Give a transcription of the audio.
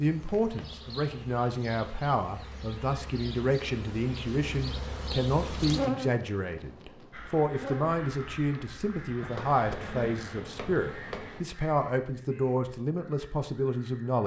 The importance of recognising our power of thus giving direction to the intuition cannot be exaggerated. For if the mind is attuned to sympathy with the highest phases of spirit, this power opens the doors to limitless possibilities of knowledge